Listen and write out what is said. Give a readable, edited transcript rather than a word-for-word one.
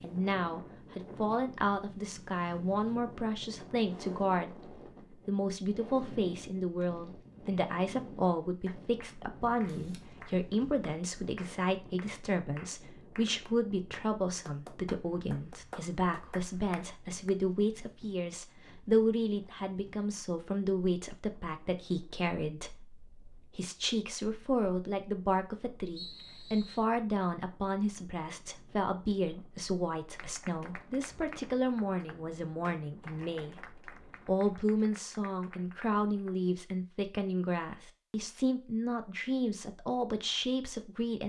and now had fallen out of the sky one more precious thing to guard. The most beautiful face in the world. When the eyes of all would be fixed upon you, your impudence would excite a disturbance which would be troublesome to the audience. His back was bent as with the weight of years, though really it had become so from the weight of the pack that he carried. His cheeks were furrowed like the bark of a tree, and far down upon his breast fell a beard as white as snow. This particular morning was a morning in May. All bloom and song and crowning leaves and thickening grass. They seemed not dreams at all but shapes of green and